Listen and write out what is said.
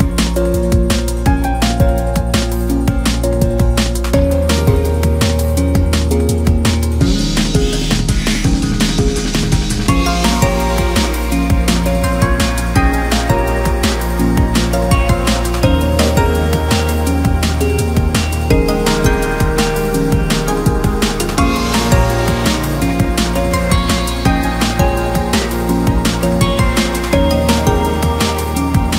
(no speech)